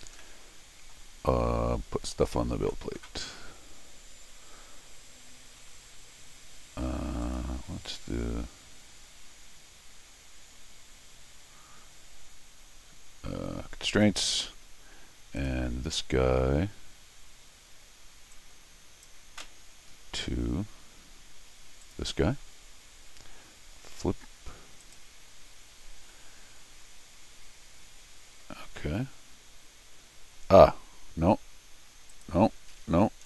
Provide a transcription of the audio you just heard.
Put stuff on the build plate. Let's do constraints, and this guy to this guy. Flip. Okay. No.